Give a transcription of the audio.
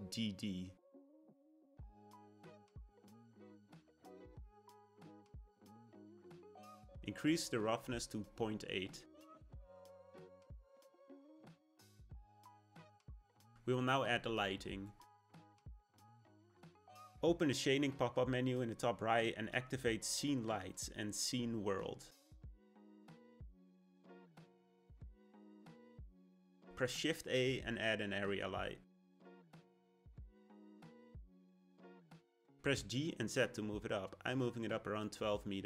DD. Increase the roughness to 0.8. We will now add the lighting. Open the shading pop-up menu in the top right and activate Scene Lights and Scene World. Press Shift A and add an area light. Press G and Z to move it up. I'm moving it up around 12 meters.